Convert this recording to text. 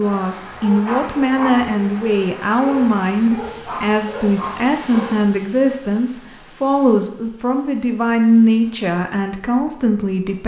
us in what manner and way our mind, as to its essence and existence, follows from the divine nature and constantly depends